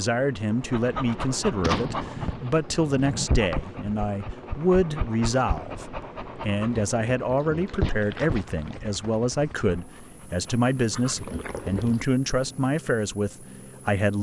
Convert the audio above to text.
desired him to let me consider of it, but till the next day, and I would resolve. And as I had already prepared everything as well as I could as to my business and whom to entrust my affairs with, I had